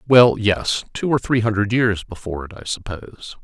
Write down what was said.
Well, yes, 200 or 300 years before it, I suppose.